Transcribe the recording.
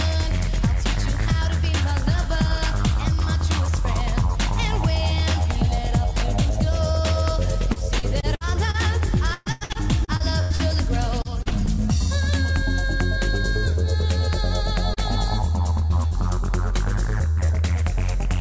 (no speech)